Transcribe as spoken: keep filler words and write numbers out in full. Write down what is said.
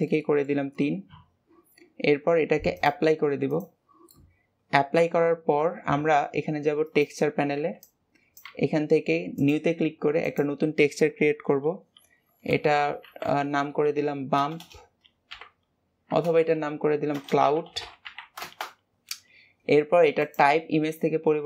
থেকেই করে দিলাম তিন। এরপর এটাকে অ্যাপ্লাই করে দিব। অ্যাপ্লাই করার পর আমরা এখানে যাব টেক্সচার প্যানেলে, এখান থেকে নিউতে ক্লিক করে একটা নতুন টেক্সচার ক্রিয়েট করব। এটা নাম করে দিলাম বাম্প, অথবা এটার নাম করে দিলাম ক্লাউড। এরপর এটা টাইপ ইমেজ থেকে পরিবর্তন